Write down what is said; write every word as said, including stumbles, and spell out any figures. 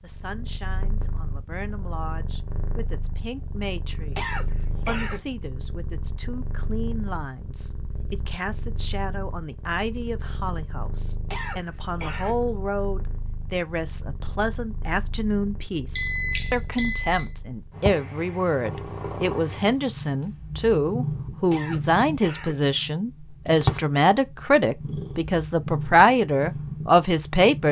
The sun shines on Laburnum Lodge with its pink May tree, on the cedars with its two clean limes. It casts its shadow on the ivy of Holly House, and upon the whole road there rests a pleasant afternoon peace. Their contempt in every word. It was Henderson, too, who resigned his position as dramatic critic because the proprietor of his paper